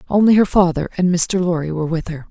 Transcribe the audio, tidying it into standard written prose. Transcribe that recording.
Only her father and Mr. Lorry were with her.